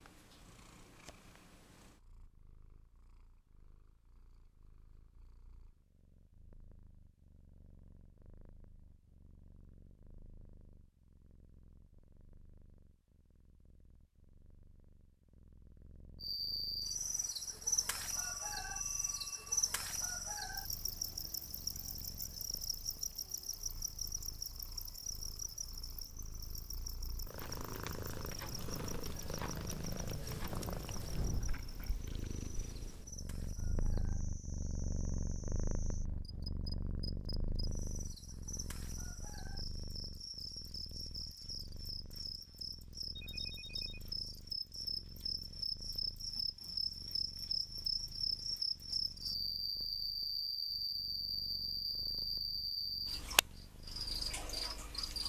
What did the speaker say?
(no speech)